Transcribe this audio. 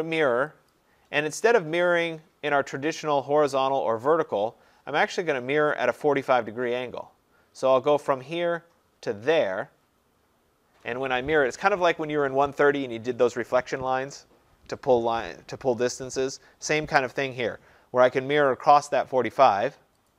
mirror, and instead of mirroring in our traditional horizontal or vertical, I'm actually going to mirror at a 45-degree angle. So I'll go from here to there, and when I mirror it, it's kind of like when you were in 130 and you did those reflection lines to pull distances. Same kind of thing here, where I can mirror across that 45,